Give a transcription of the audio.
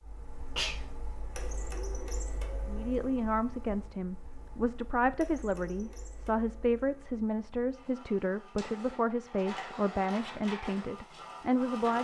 immediately in arms against him, was deprived of his liberty, saw his favorites, his ministers, his tutor, butchered before his face, or banished and detainted, and was obliged